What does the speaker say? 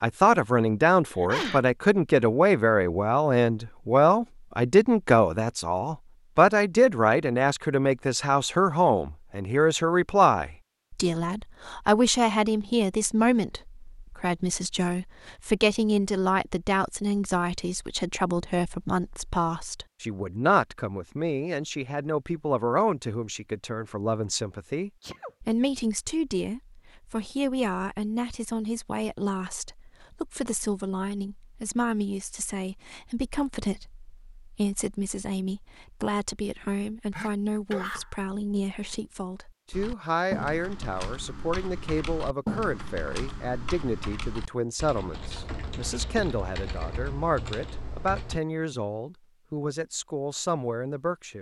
I thought of running down for it, but I couldn't get away very well and, well, I didn't go, that's all. But I did write and ask her to make this house her home, and here is her reply. Dear lad, I wish I had him here this moment, cried Mrs. Joe, forgetting in delight the doubts and anxieties which had troubled her for months past. She would not come with me, and she had no people of her own to whom she could turn for love and sympathy. And meetings too, dear, for here we are, and Nat is on his way at last. Look for the silver lining, as Mamma used to say, and be comforted, answered Mrs. Amy, glad to be at home and find no wolves prowling near her sheepfold. 2 high iron towers supporting the cable of a current ferry add dignity to the twin settlements. Mrs. Kendall had a daughter, Margaret, about 10 years old, who was at school somewhere in the Berkshires.